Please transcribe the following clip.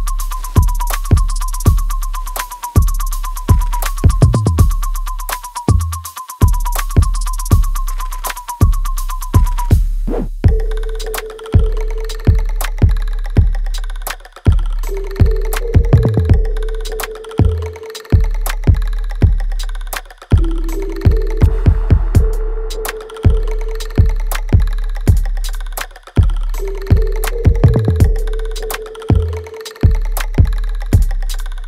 (no speech)